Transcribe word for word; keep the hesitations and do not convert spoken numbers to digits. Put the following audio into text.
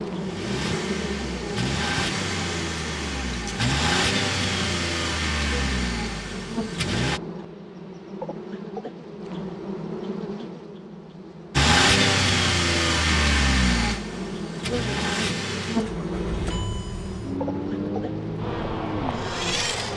(no speech)